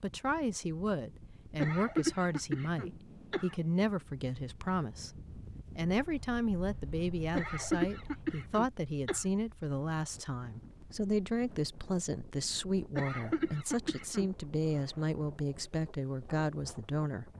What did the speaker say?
But try as he would, and work as hard as he might, he could never forget his promise. And every time he let the baby out of his sight, he thought that he had seen it for the last time. So they drank this pleasant, this sweet water, and such it seemed to be as might well be expected where God was the donor.